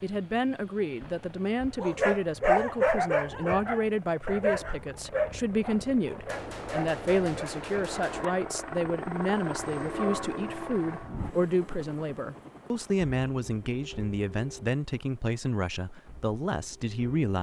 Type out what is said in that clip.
It had been agreed that the demand to be treated as political prisoners inaugurated by previous pickets should be continued, and that failing to secure such rights, they would unanimously refuse to eat food or do prison labor. The closer a man was engaged in the events then taking place in Russia, the less did he realize